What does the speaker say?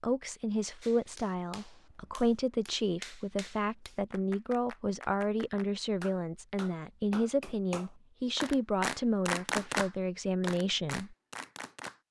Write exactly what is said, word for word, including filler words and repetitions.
Oakes, in his fluent style, acquainted the chief with the fact that the Negro was already under surveillance and that, in his opinion, he should be brought to Mona for further examination.